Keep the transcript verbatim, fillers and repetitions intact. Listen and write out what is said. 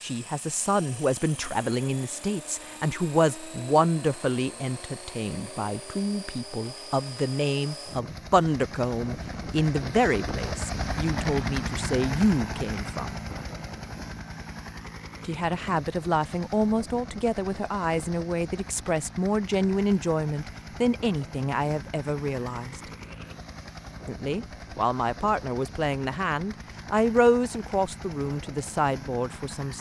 She has a son who has been traveling in the States and who was wonderfully entertained by two people of the name of Thundercomb in the very place you told me to say you came from. She had a habit of laughing almost altogether with her eyes in a way that expressed more genuine enjoyment than anything I have ever realized. Presently, while my partner was playing the hand, I rose and crossed the room to the sideboard for some